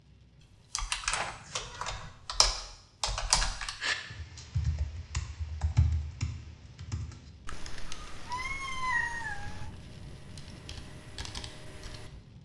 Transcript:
(no speech)